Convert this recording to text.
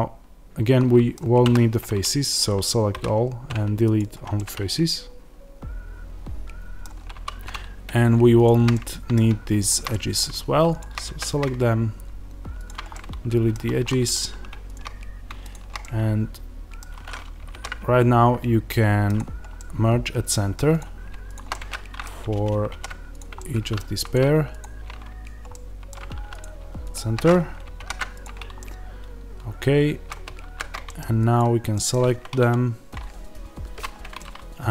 Again, we won't need the faces, so select all and delete only faces. And we won't need these edges as well, so select them, delete the edges. And right now you can merge at center for each of these pair. Center. Okay. And now we can select them